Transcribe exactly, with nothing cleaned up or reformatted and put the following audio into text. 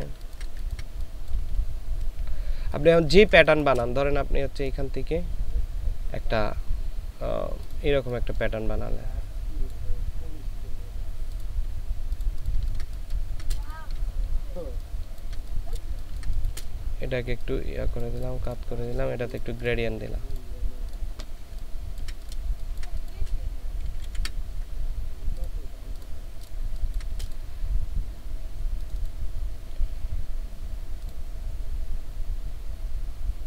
আপনি এখন যে প্যাটার্ন বানান, ধরেন আপনি হচ্ছে এখান থেকে একটা এরকম একটা প্যাটার্ন বানালেন, এটাকে একটু ইয়া করে দিলাম, কাট করে দিলাম, এটাতে একটু গ্রেডিয়েন্ট দিলাম,